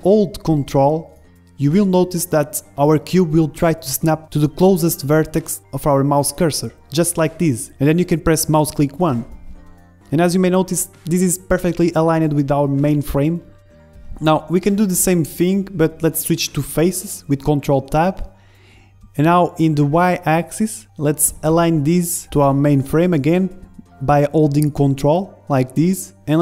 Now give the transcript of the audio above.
Hold Ctrl, you will notice that our cube will try to snap to the closest vertex of our mouse cursor, just like this, and then you can press mouse click 1. And as you may notice, this is perfectly aligned with our main frame. Now we can do the same thing, but let's switch to faces with Ctrl Tab. And now in the Y-axis, let's align this to our main frame again by holding Ctrl like this, and